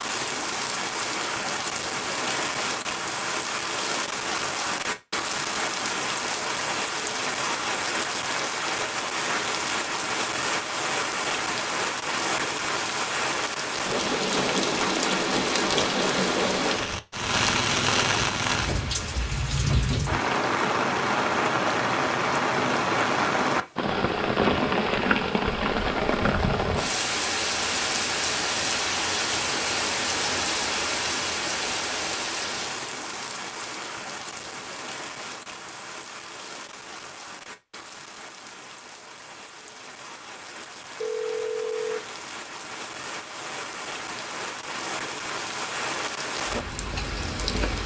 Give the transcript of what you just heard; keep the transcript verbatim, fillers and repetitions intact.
(no speech)